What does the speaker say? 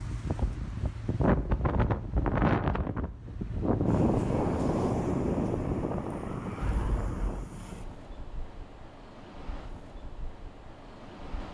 (no speech)